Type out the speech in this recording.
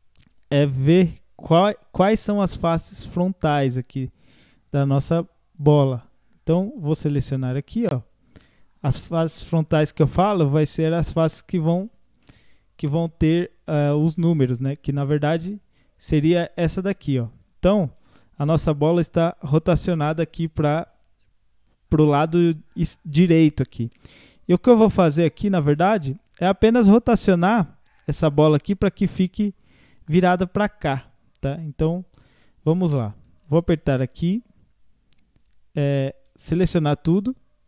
é ver quais são as faces frontais aqui da nossa bola. Então, vou selecionar aqui, ó. As faces frontais que eu falo vai ser as faces que vão ter os números, né? Que na verdade seria essa daqui, ó. Então, a nossa bola está rotacionada aqui para o lado direito aqui. E o que eu vou fazer aqui, na verdade, é apenas rotacionar essa bola aqui para que fique virada para cá, tá? Então, vamos lá. Vou apertar aqui, selecionar tudo